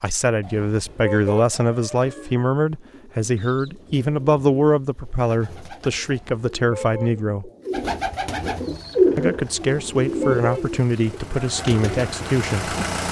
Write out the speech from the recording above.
"I said I'd give this beggar the lesson of his life," he murmured, as he heard, even above the whir of the propeller, the shriek of the terrified Negro. Aga could scarce wait for an opportunity to put his scheme into execution.